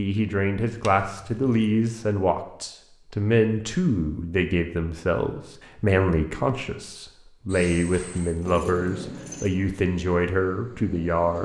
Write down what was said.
He drained his glass to the lees and walked. To men too they gave themselves, manly conscious, lay with men lovers, a youth enjoyed her to the yard.